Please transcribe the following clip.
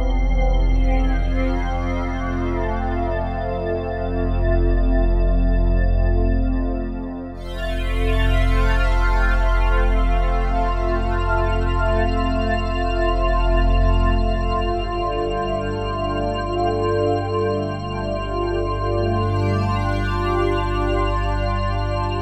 (no speech)